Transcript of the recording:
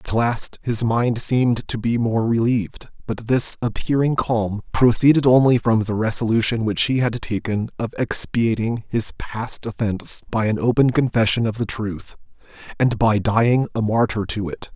At last his mind seemed to be more relieved, but this appearing calm proceeded only from the resolution which he had taken of expiating his past offense by an open confession of the truth, and by dying a martyr to it.